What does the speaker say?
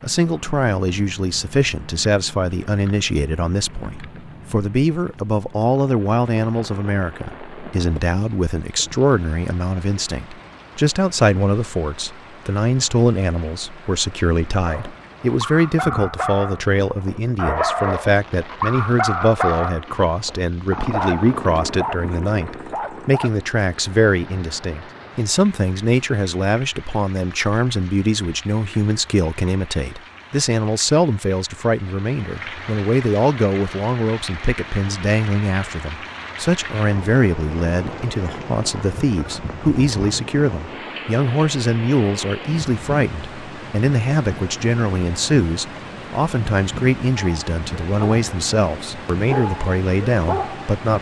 A single trial is usually sufficient to satisfy the uninitiated on this point. For the beaver, above all other wild animals of America, is endowed with an extraordinary amount of instinct. Just outside one of the forts, the 9 stolen animals were securely tied. It was very difficult to follow the trail of the Indians from the fact that many herds of buffalo had crossed and repeatedly recrossed it during the night, making the tracks very indistinct. In some things, nature has lavished upon them charms and beauties which no human skill can imitate. This animal seldom fails to frighten the remainder, when away they all go with long ropes and picket pins dangling after them. Such are invariably led into the haunts of the thieves, who easily secure them. Young horses and mules are easily frightened, and in the havoc which generally ensues, oftentimes great injury is done to the runaways themselves. The remainder of the party lay down, but not